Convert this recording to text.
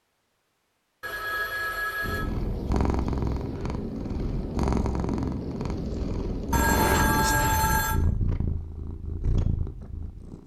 (no speech)